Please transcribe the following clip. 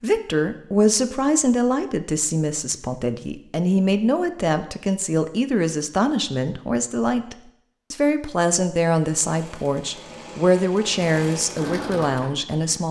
Victor was surprised and delighted to see Mrs. Pontellier, and he made no attempt to conceal either his astonishment or his delight. It was very pleasant there on the side porch, where there were chairs, a wicker lounge, and a small